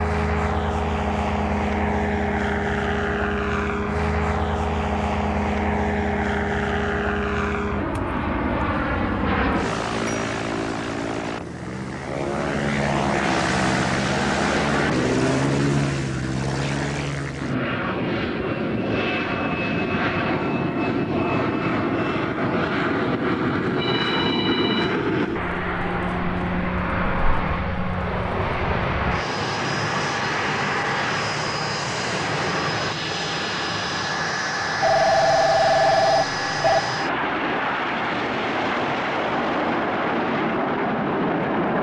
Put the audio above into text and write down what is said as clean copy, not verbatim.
(no speech)